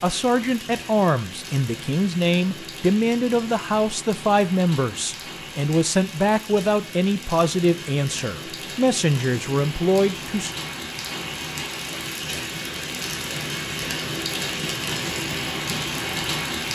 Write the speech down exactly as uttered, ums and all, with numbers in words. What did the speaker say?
a sergeant-at-arms in the king's name demanded of the House the five members, and was sent back without any positive answer. Messengers were employed to